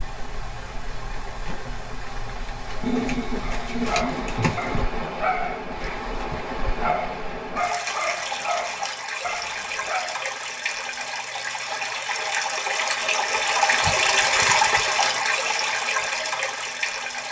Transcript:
(no speech)